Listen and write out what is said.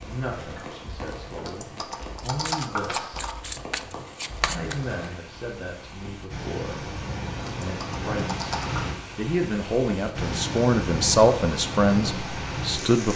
Nothing, she said slowly. Only this. Wise men have said that to me before, and it frightens me. That he had been holding up in scorn of himself and his friends stood before